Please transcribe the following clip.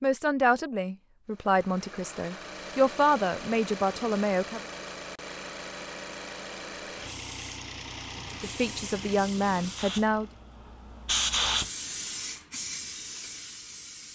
"Most undoubtedly," replied Monte Cristo. "Your father, Major Bartolomeo The features of the young man had now